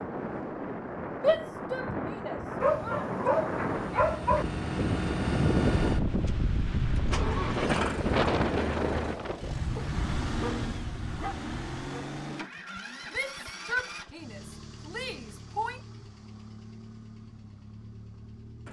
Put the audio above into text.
Mr. Penis! Mr. Penis, please point